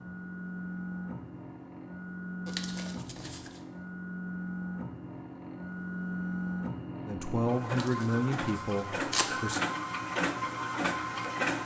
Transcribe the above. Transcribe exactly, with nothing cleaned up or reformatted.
twelve hundred million people.